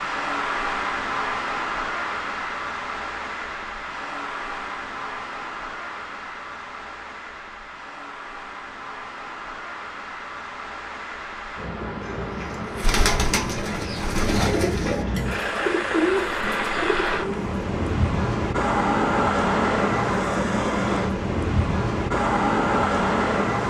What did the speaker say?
(no speech)